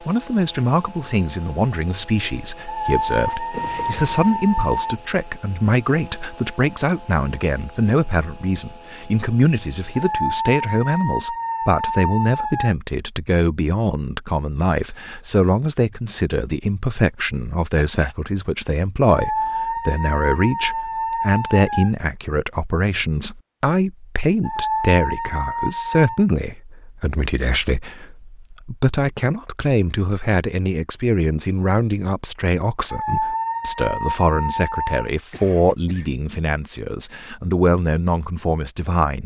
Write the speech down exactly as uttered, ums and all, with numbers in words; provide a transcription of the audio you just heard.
"One of the most remarkable things in the wandering of species," he observed, "is the sudden impulse to trek and migrate that breaks out now and again, for no apparent reason, in communities of hitherto stay-at-home animals. But they will never be tempted to go beyond common life so long as they consider the imperfection of those faculties which they employ, their narrow reach, and their inaccurate operations." "I paint dairy cows, certainly," admitted Eshley, "but I cannot claim to have had any experience in rounding up stray oxen." Mister the Foreign Secretary, four leading financiers, and a well-known Nonconformist divine